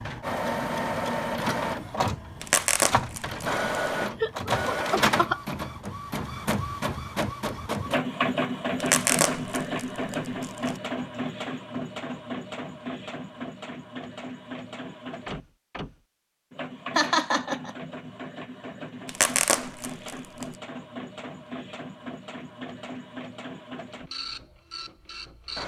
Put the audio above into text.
(no speech)